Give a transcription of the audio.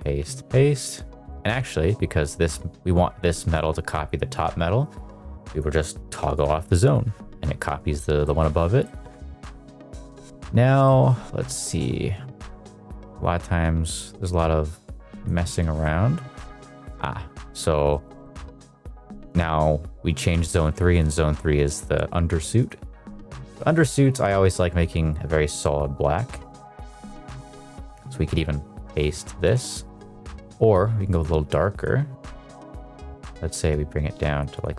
paste, paste. And actually, because we want this metal to copy the top metal, we will just toggle off the zone and it copies the one above it. Now, let's see. A lot of times there's a lot of messing around. So now we change zone 3 and zone 3 is the undersuit. The undersuits, I always like making a very solid black. So we could even paste this, or we can go a little darker. Let's say we bring it down to like